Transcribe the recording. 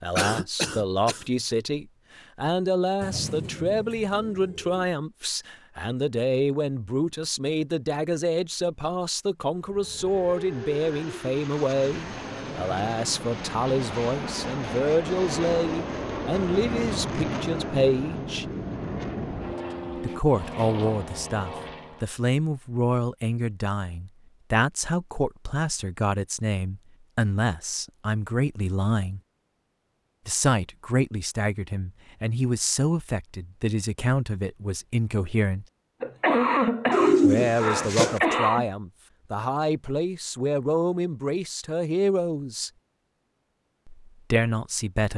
Alas, the lofty city, and alas, the trebly 100 triumphs, and the day when Brutus made the dagger's edge surpass the conqueror's sword in bearing fame away. Alas for Tully's voice, and Virgil's lay, and Livy's pictured page. The court all wore the stuff, the flame of royal anger dying. That's how court plaster got its name, unless I'm greatly lying. The sight greatly staggered him, and he was so affected that his account of it was incoherent. Where is the Rock of Triumph, the high place where Rome embraced her heroes? Dare not see better